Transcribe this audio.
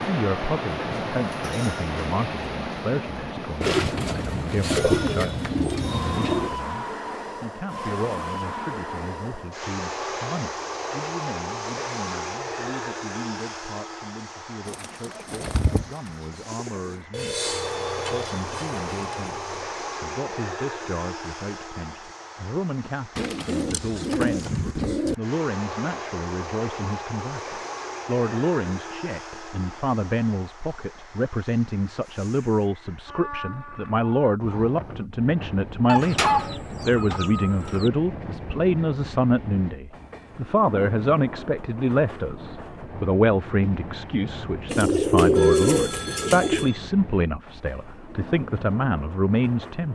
You're a puppet. Don't do anything remarkable like flirting with this corner. I don't care what the child. You can't be wrong in attributing his motive to money. Would any man believe that the wounded parts and interfere that the church fought gun was armourer's mate? Fought in 2 engagements and got his discharge without pension. The Roman Catholic is his old friend. The Lorings naturally rejoiced in his conversion. Lord Loring's cheque in Father Benwell's pocket, representing such a liberal subscription that my lord was reluctant to mention it to my lady. There was the reading of the riddle, as plain as the sun at noonday. The father has unexpectedly left us, with a well-framed excuse which satisfied Lord Lord. It's actually simple enough, Stella, to think that a man of Romaine's temper